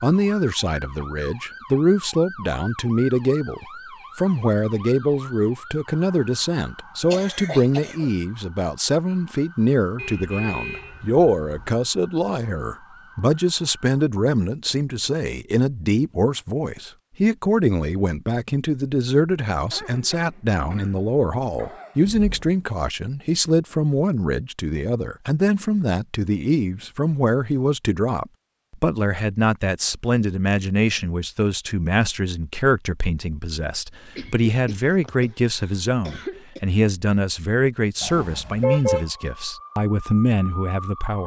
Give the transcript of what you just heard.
On the other side of the ridge the roof sloped down to meet a gable, from where the gable's roof took another descent, so as to bring the eaves about 7 feet nearer to the ground. "You're a cussed liar," Budge's suspended remnant seemed to say, in a deep, hoarse voice. He accordingly went back into the deserted house and sat down in the lower hall. Using extreme caution, he slid from one ridge to the other, and then from that to the eaves from where he was to drop. Butler had not that splendid imagination which those two masters in character painting possessed, but he had very great gifts of his own, and he has done us very great service by means of his gifts. I with the men who have the power.